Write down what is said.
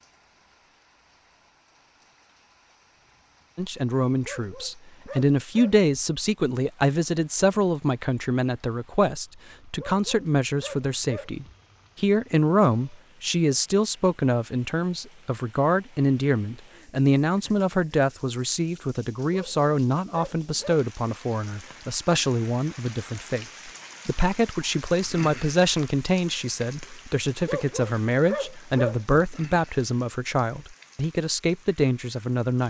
French and Roman troops, and in a few days subsequently I visited several of my countrymen at their request, to concert measures for their safety. Here, in Rome, she is still spoken of in terms of regard and endearment, and the announcement of her death was received with a degree of sorrow not often bestowed upon a foreigner, especially one of a different faith. The packet which she placed in my possession contained, she said, the certificates of her marriage, and of the birth and baptism of her child, that he could escape the dangers of another night.